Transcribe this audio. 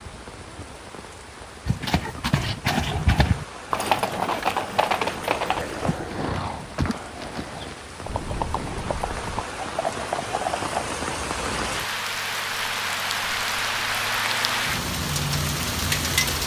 (no speech)